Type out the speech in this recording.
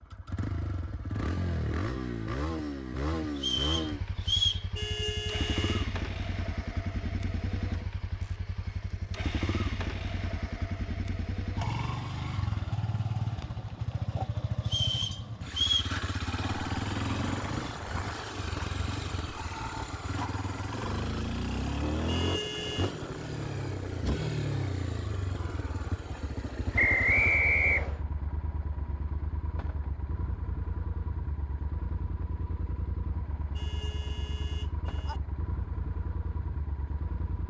(no speech)